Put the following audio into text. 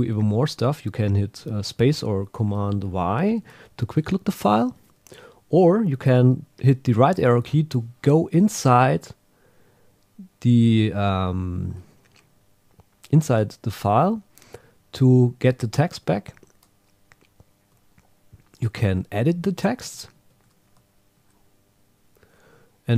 even more stuff, you can hit space or Command Y to quick look the file, or you can hit the right arrow key to go inside the file to get the text back. You can edit the text, and